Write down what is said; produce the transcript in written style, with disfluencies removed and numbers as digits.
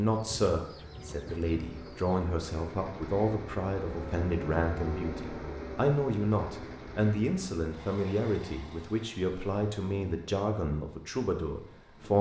"Not, sir," said the lady, drawing herself up with all the pride of offended rank and beauty. "I know you not, and the insolent familiarity with which you apply to me the jargon of a troubadour